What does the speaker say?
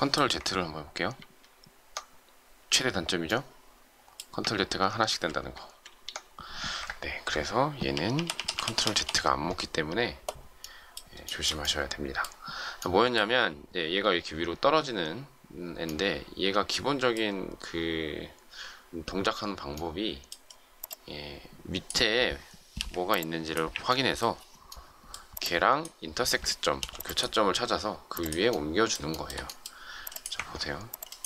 컨트롤 Z를 한번 해볼게요. 최대 단점이죠. 컨트롤 Z가 하나씩 된다는 거. 네, 그래서 얘는 컨트롤 Z가 안 먹기 때문에 조심하셔야 됩니다. 뭐였냐면 얘가 이렇게 위로 떨어지는 애인데, 얘가 기본적인 그 동작하는 방법이 밑에 뭐가 있는지를 확인해서 걔랑 인터섹트 점, 교차점을 찾아서 그 위에 옮겨주는 거예요. 자, 보세요.